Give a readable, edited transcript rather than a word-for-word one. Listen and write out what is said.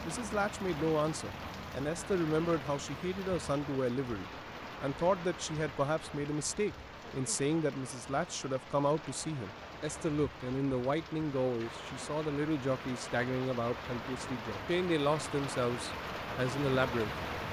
Mrs. Latch made no answer, and Esther remembered how she hated her son to wear livery, and thought that she had perhaps made a mistake in saying that Mrs. Latch should have come out to see him. Esther looked, and in the whitening doorways she saw the little jockeys staggering about helplessly drunk. In pain they lost themselves as in a labyrinth.